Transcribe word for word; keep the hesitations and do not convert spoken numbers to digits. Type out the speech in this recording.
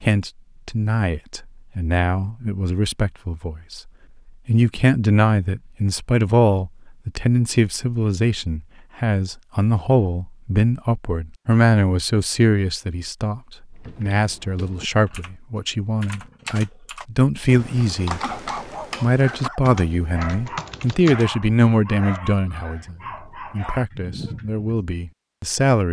can't deny it. And now it was a respectful voice. And you can't deny that, in spite of all, the tendency of civilization has, on the whole, been upward. Her manner was so serious that he stopped and asked her a little sharply what she wanted. I don't feel easy. Might I just bother you, Henry? In theory, there should be no more damage done in Howard's End. In practice, there will be. The salary